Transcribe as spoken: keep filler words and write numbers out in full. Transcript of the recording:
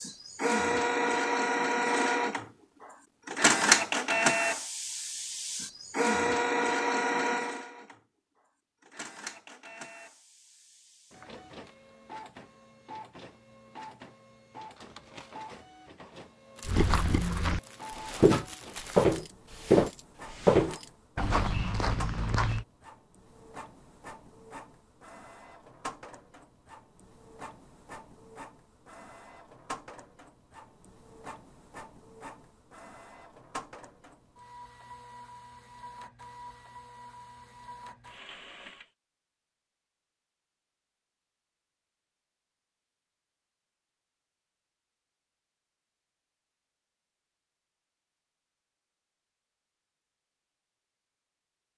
(no speech)